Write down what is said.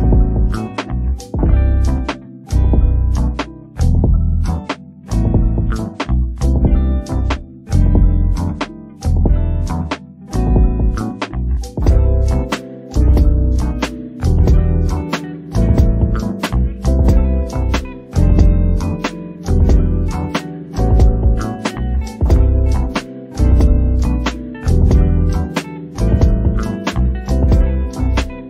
(no speech)